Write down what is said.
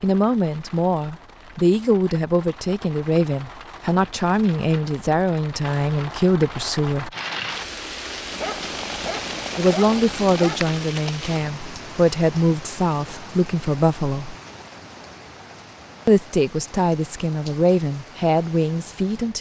In a moment more the eagle would have overtaken the raven, had not Charming aimed his arrow in time and killed the pursuer. It was long before they joined the main camp, for it had moved south, looking for buffalo. The stick was tied the skin of a raven, head, wings, feet and